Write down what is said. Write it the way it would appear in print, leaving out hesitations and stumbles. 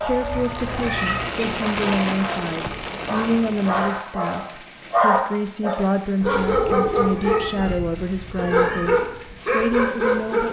Characteristic patience stood humbly on one side, leaning on the knotted staff, his greasy, broad-brimmed hat casting a deep shadow over his grimy face, waiting for the noble